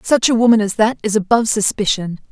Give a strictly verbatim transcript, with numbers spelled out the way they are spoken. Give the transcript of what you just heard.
Such a woman as that is above suspicion.